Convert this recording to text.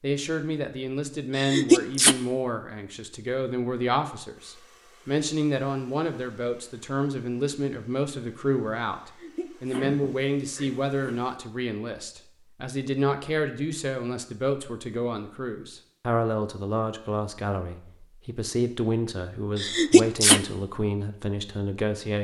They assured me that the enlisted men were even more anxious to go than were the officers, mentioning that on one of their boats the terms of enlistment of most of the crew were out, and the men were waiting to see whether or not to re-enlist, as they did not care to do so unless the boats were to go on the cruise. Parallel to the large glass gallery, he perceived De Winter, who was waiting until the Queen had finished her negotiations.